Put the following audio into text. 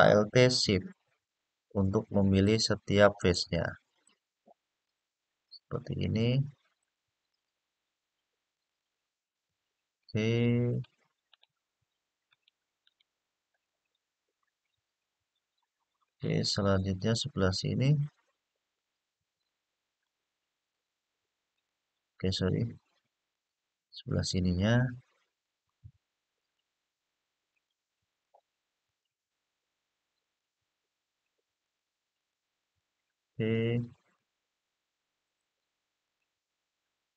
Alt Shift untuk memilih setiap face-nya. Seperti ini. Oke. Oke, selanjutnya sebelah sini. Oke, sorry. Sebelah sininya. Oke.